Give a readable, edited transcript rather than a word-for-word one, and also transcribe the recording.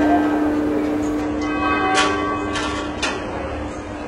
(no speech)